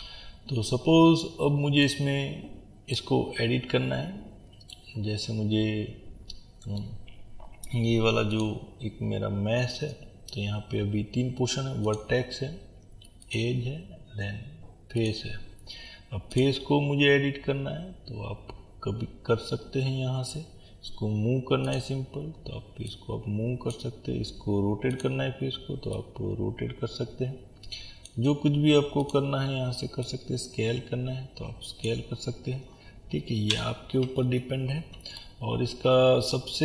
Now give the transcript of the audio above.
तो सपोज़ अब मुझे इसमें इसको एडिट करना है। जैसे मुझे ये वाला जो एक मेरा मैश है, तो यहाँ पे अभी 3 पोर्शन है, वर्टेक्स है, एज है, देन फेस है। अब फेस को मुझे एडिट करना है तो आप कभी कर सकते हैं, यहाँ से इसको मूव करना है सिंपल, तो आप फेस को आप मूव कर सकते हैं। इसको रोटेट करना है फेस को, तो आप रोटेट कर सकते हैं। जो कुछ भी आपको करना है यहाँ से कर सकते हैं। स्केल करना है तो आप स्केल कर सकते हैं, ठीक है। ये आपके ऊपर डिपेंड है। और इसका सबसे